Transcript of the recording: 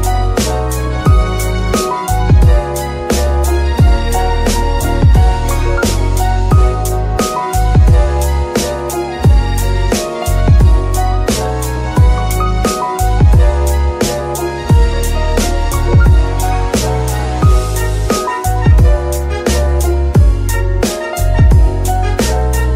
(no speech)